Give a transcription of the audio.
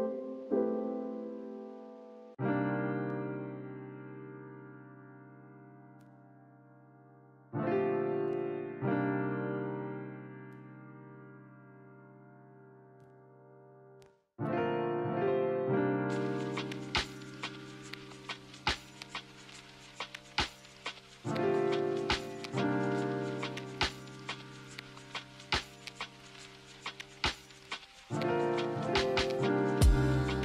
(no speech)